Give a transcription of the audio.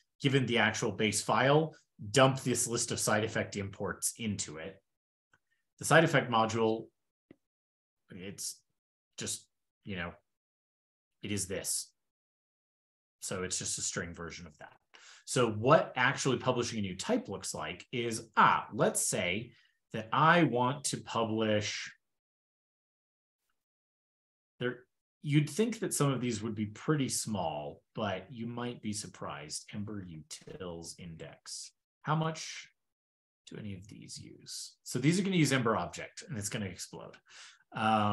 given the actual base file, dump this list of side effect imports into it. The side effect module, it's just, you know, it is this. So it's just a string version of that. So what actually publishing a new type looks like is, let's say that I want to publish, you'd think that some of these would be pretty small, but you might be surprised. Ember utils index. How much do any of these use? So these are going to use Ember object, and it's going to explode.